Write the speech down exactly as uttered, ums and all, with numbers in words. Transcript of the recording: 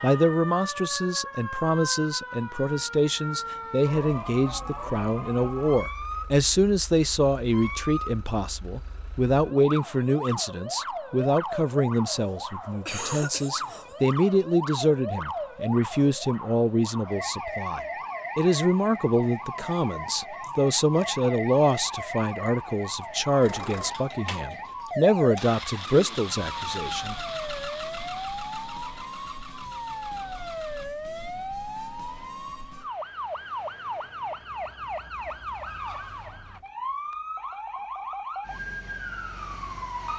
By their remonstrances and promises and protestations they had engaged the crown in a war. As soon as they saw a retreat impossible, without waiting for new incidents, without covering themselves with new pretenses, they immediately deserted him and refused him all reasonable supply. It is remarkable that the Commons, though so much at a loss to find articles of charge against Buckingham, never adopted Bristol's accusation.